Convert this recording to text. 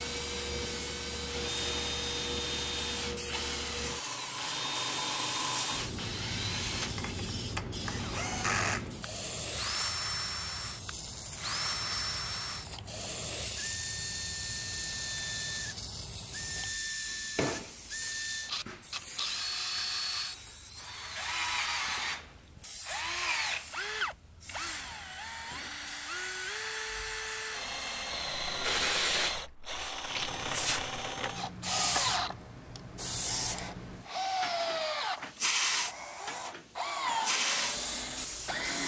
(no speech)